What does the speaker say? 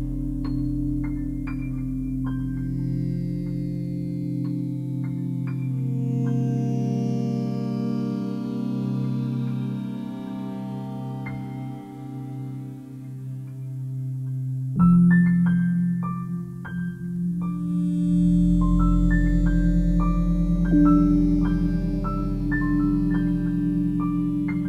(no speech)